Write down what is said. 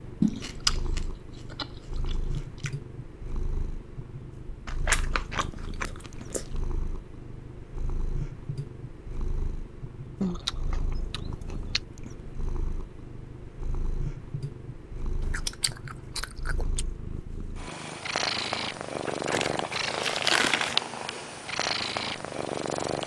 (no speech)